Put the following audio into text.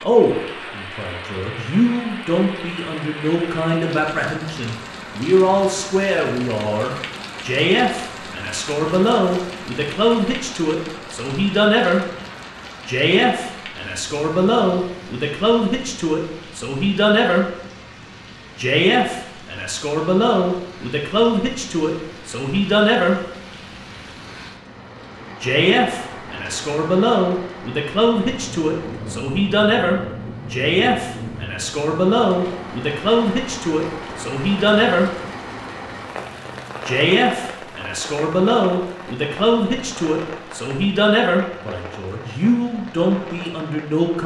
Oh, replied George, you don't be under no kind of apprehension. We're all square, we are. JF, and a score below, with a clone hitch to it, so he done ever. JF, and a score below, with a clone hitch to it, so he done ever. JF, and a score below, with a clone hitch to it, so he done ever. JF, and a score below, with a clone hitch to it, so he done ever. JF, and a score below, with a clone hitch to it, so he done ever. JF, and a score below, with a clone hitch to it, so he done ever. By George, you don't be under no